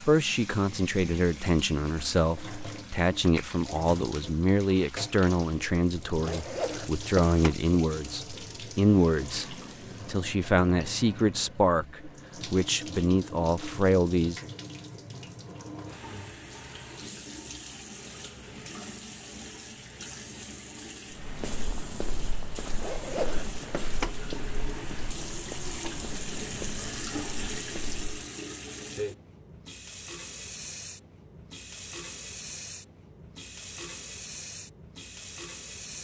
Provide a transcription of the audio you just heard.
First she concentrated her attention on herself, detaching it from all that was merely external and transitory, withdrawing it inwards, till she found that secret spark which, beneath all frailties,